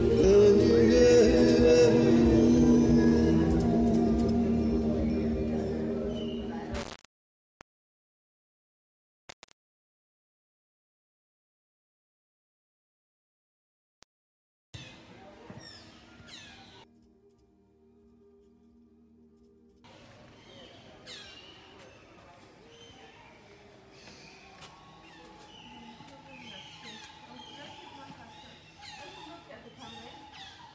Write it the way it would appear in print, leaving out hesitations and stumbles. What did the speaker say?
(no speech)